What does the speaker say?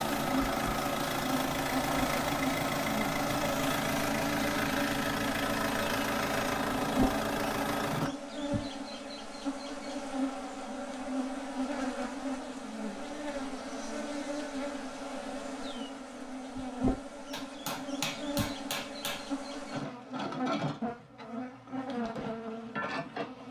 (no speech)